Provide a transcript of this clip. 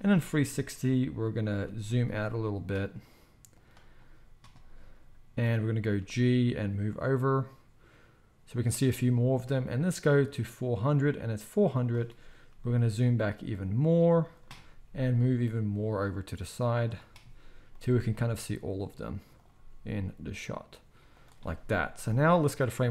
And in 360, we're gonna zoom out a little bit. And we're gonna go G and move over. So we can see a few more of them. And let's go to 400, and at 400, we're gonna zoom back even more and move even more over to the side till we can kind of see all of them in the shot like that. So now let's go to frame